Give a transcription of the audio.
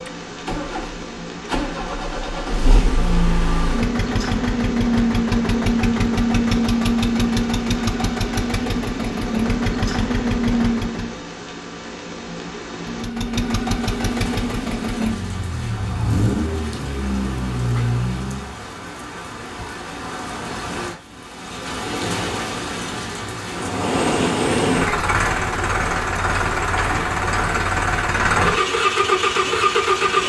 (no speech)